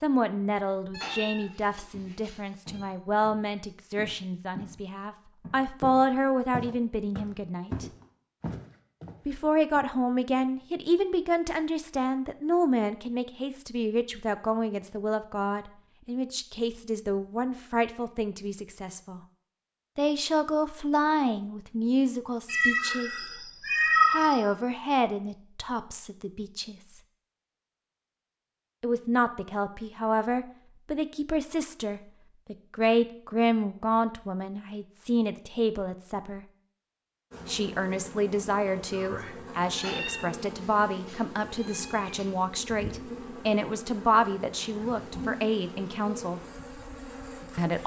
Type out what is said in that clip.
somewhat nettled with Jamie Duff's indifference to my well-meant exertions on his behalf, I followed her without even bidding him good night. Before he got home again he had even begun to understand that no man can make haste to be rich without going against the will of God, in which case it is the one frightful thing to be successful. They shall go flying with musical speeches, high overhead in the tops of the beeches. It was not the Kelpie, however, but the keeper's sister, the great, grim, gaunt woman I had seen at the table at supper. She earnestly desired to, as she expressed it to Bobby, come up to the scratch and walk straight, and it was to Bobby that she looked for aid and counsel. And it